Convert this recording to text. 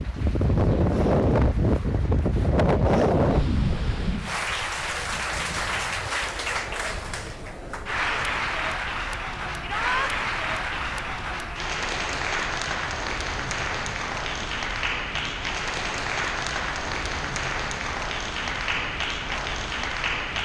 (no speech)